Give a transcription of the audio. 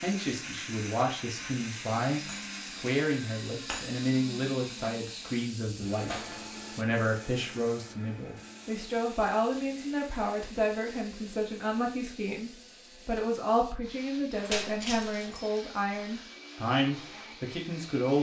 Anxiously she would watch the spinning fly, querying her lips and emitting little excited screams of delight whenever a fish rose to nibble. We strove by all the means in our power to divert him from such an unlucky scheme, but it was all preaching in the desert and hammering cold iron. At times the kittens could only